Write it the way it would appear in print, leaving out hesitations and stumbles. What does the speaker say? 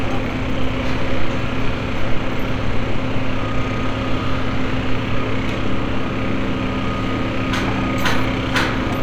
(no speech)